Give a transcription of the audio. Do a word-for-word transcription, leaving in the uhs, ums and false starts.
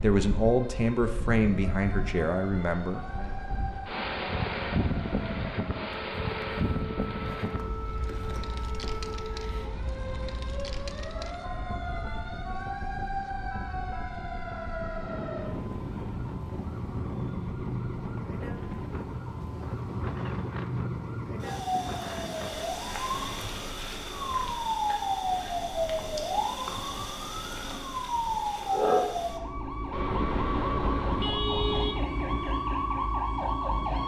There was an old timber frame behind her chair, I remember.